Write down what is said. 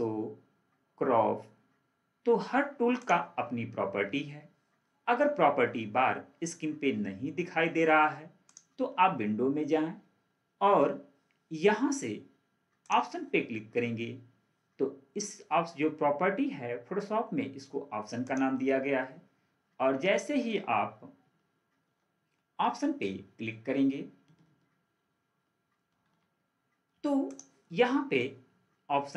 Crop, तो हर tool का अपनी प्रॉपर्टी है। अगर प्रॉपर्टी बार स्क्रीन पे नहीं दिखाई दे रहा है तो आप विंडो में जाएं और यहाँ से ऑप्शन पे क्लिक करेंगे तो इस जो प्रॉपर्टी है फोटोशॉप में इसको ऑप्शन का नाम दिया गया है। और जैसे ही आप ऑप्शन पे क्लिक करेंगे तो यहाँ पे ऑप्शन